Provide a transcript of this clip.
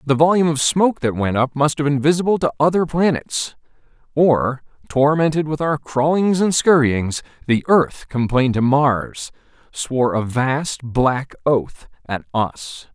The volume of smoke that went up must have been visible to other planets. Or, tormented with our crawlings and scurryings, the Earth complained to Mars, swore a vast black oath at us.